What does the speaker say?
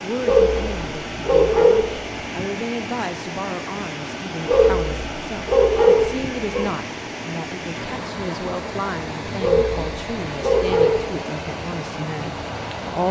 Words intended to encourage rather than advise to borrow arms, even if powerless himself. But seeing it is not, and that it would catch me as well flying on a thing called treason as standing to it like an honest man, all